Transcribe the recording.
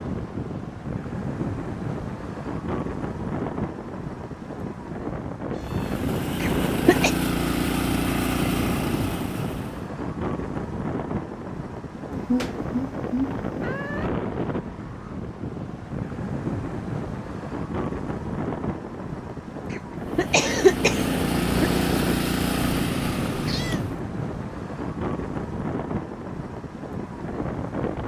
(no speech)